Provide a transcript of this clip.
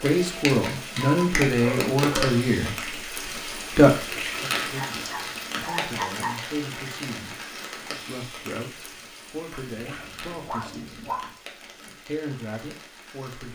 Gray squirrel, none per day or per year. Duck. Ruffed grouse, 4 per day, 12 per season. Hare and rabbit, 4 per day.